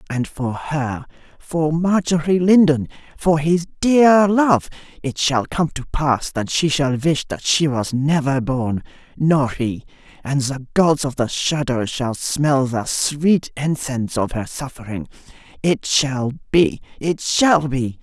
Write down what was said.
And for her, for Marjorie Lindon, for his dear love, it shall come to pass that she shall wish that she was never born, nor he, and the gods of the shadow shall smell the sweet incense of her suffering. It shall be, it shall be.